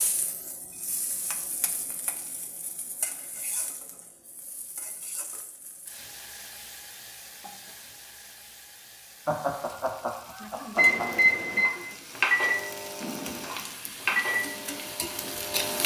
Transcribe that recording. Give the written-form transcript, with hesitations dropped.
(no speech)